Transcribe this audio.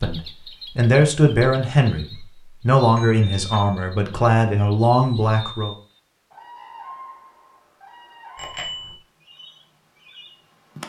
And there stood Baron Henry, no longer in his armor, but clad in a long black robe.